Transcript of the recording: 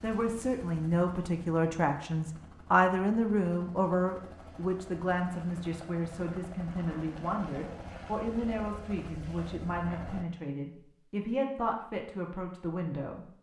There were certainly no particular attractions, either in the room over which the glance of Mr. Square so discontentedly wandered, or in the narrow street into which it might have penetrated, if he had thought fit to approach the window.